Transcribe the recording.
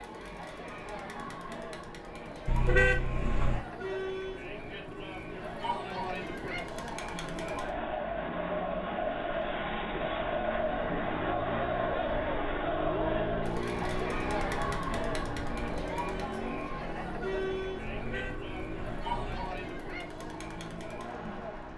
(no speech)